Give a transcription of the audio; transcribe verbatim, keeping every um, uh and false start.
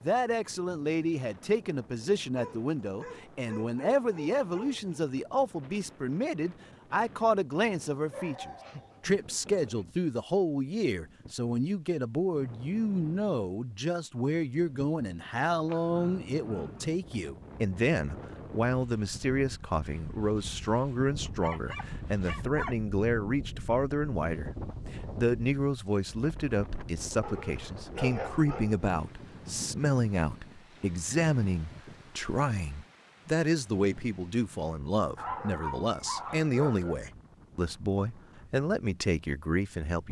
That excellent lady had taken a position at the window, and whenever the evolutions of the awful beast permitted, I caught a glance of her features. Trips scheduled through the whole year, so when you get aboard, you know just where you're going and how long it will take you. And then, while the mysterious coughing rose stronger and stronger, and the threatening glare reached farther and wider, the Negro's voice lifted up its supplications, came creeping about, smelling out, examining, trying. That is the way people do fall in love, nevertheless, and the only way. List boy, and let me take your grief and help you.